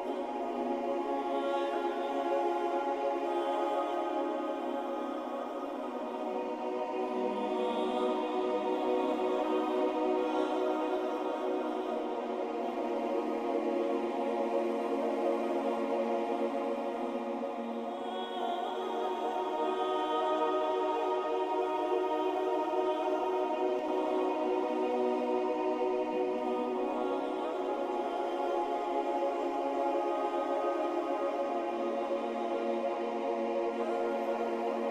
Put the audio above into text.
(no speech)